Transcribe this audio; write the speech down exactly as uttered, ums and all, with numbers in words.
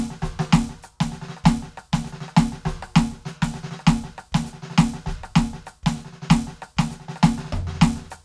(no speech)